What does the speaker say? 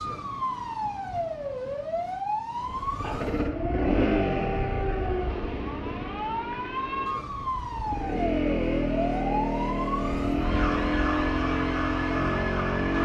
(no speech)